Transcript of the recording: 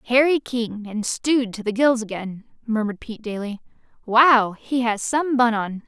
"Harry King and stewed to the gills again," murmured Pete Daly. "Wow, he has some bun on."